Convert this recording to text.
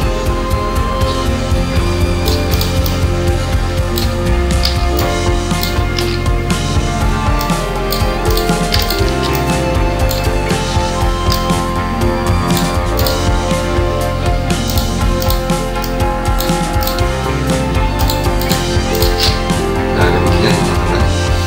(no speech)